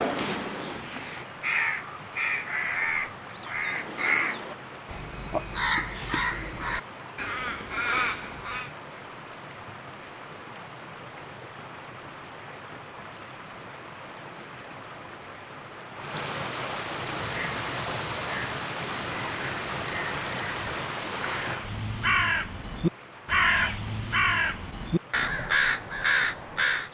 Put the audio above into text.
(no speech)